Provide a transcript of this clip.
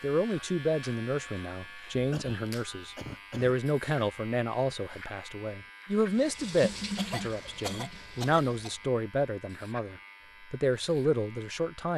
There were only 2 beds in the nursery now, Jane's and her nurse's, and there was no kennel for Nana also had passed away. "You have missed a bit," interrupts Jane, who now knows the story better than her mother. "But they are so little that a short time